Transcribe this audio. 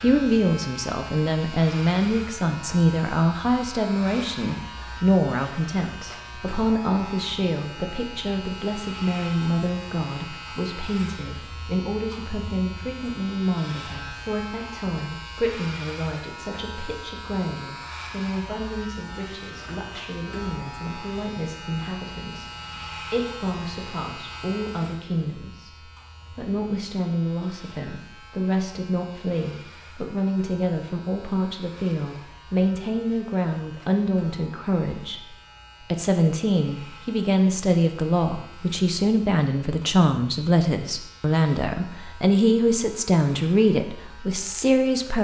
He reveals himself in them as a man who excites neither our highest admiration nor our contempt. Upon Arthur's shield, the picture of the Blessed Mary, Mother of God, was painted in order to put him frequently in mind of her, for at that time Britain had arrived at such a pitch of grandeur, in an abundance of riches, luxury of ornaments, and politeness of inhabitants, it far surpassed all other kingdoms. But notwithstanding the loss of him, the rest did not flee, but running together from all parts of the field, maintained their ground with undaunted courage. At 17, he began the study of the law, which he soon abandoned for the charms of letters. Orlando, and he who sits down to read it with serious purpose